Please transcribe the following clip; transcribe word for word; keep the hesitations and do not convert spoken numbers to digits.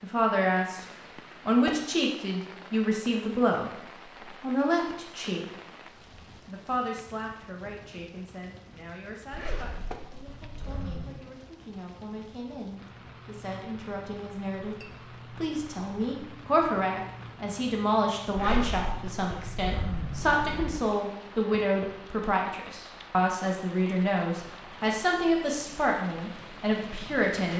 The father asked, "On which cheek did you receive the blow?" "On the left cheek." The father slapped her right cheek and said, "Now you are satisfied." "You haven't told me what you were thinking of when I came in," he said, interrupting his narrative. "Please tell me." Courfeyrac, as he demolished the wine shop to some extent, sought to console the widowed proprietress. As the reader knows, has something of the Spartan and of the Puritan